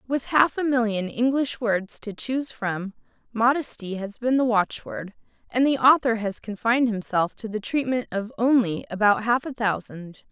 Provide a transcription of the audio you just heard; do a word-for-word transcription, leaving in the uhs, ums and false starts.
With half a million English words to choose from, modesty has been the watchword, and the author has confined himself to the treatment of only about half a thousand.